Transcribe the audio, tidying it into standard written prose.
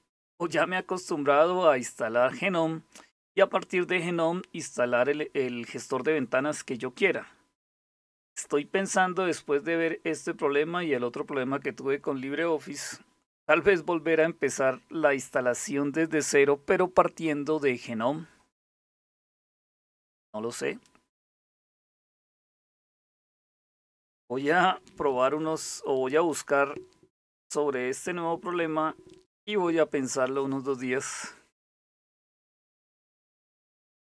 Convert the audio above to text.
o ya me he acostumbrado a instalar Genome y a partir de Genome instalar el gestor de ventanas que yo quiera. Estoy pensando, después de ver este problema y el otro problema que tuve con LibreOffice, tal vez volver a empezar la instalación desde cero, pero partiendo de Genome. No lo sé. Voy a probar voy a buscar sobre este nuevo problema y voy a pensarlo unos 2 días.